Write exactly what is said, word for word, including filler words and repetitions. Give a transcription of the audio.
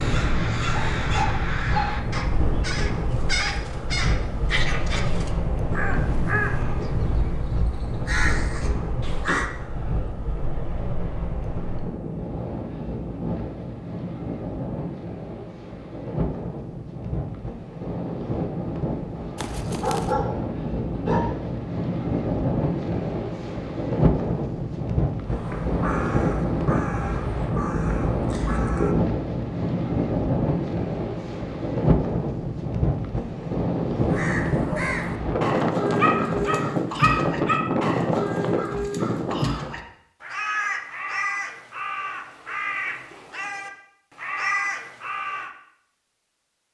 (no speech)